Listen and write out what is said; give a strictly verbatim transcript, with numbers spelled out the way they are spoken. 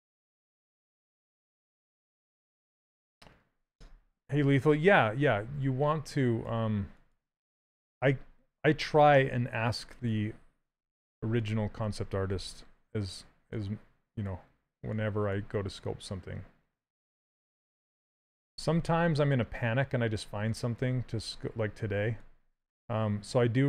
Hey, Lethal. Yeah, yeah. You want to... Um, I I try and ask the original concept artist as, as you know, whenever I go to sculpt something. Sometimes I'm in a panic and I just find something to, like today. Um, so I do